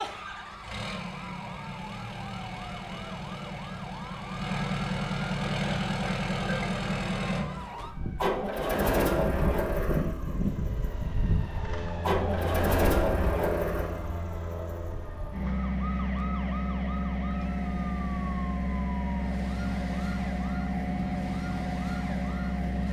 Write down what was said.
(no speech)